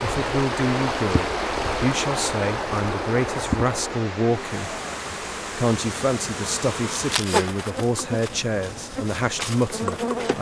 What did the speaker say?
if it will do you good, you shall say, I'm the greatest rascal walking. Can't you fancy the stuffy sitting room with the horsehair chairs and the hashed mutton